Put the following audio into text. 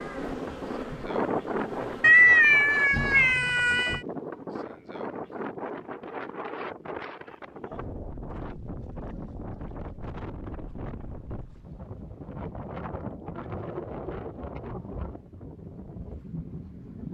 (no speech)